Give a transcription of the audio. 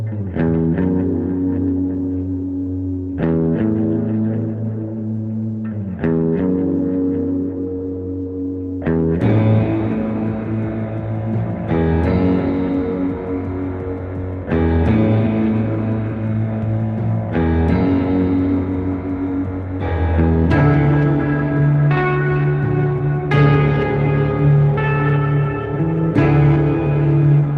(no speech)